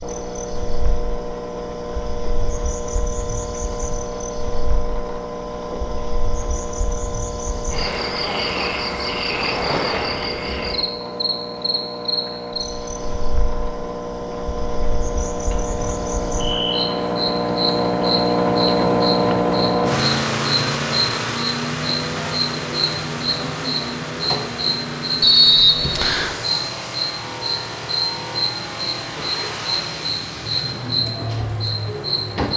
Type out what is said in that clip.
(no speech)